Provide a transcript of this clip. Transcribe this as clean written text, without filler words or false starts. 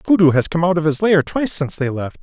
Voodoo has come out of his lair twice since they left.